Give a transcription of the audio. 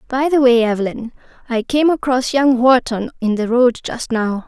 By the way, Evelyn, I came across young Wharton in the road just now.